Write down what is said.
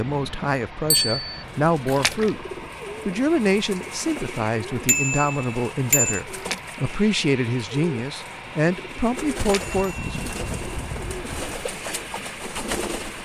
The Most High of Prussia now bore fruit. The German nation sympathized with the indomitable inventor, appreciated his genius, and promptly poured forth his